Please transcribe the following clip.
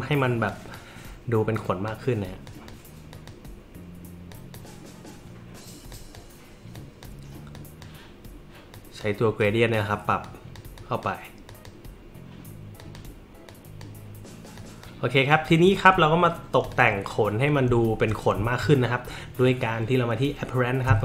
ให้มันแบบดูเป็นขนมากขึ้นนะใช้ตัว gradient นะครับปรับเข้าไปโอเคครับทีนี้ครับเราก็มาตกแต่งขนให้มันดูเป็นขนมากขึ้นนะครับด้วยการที่เรามาที่ apparent นะครับ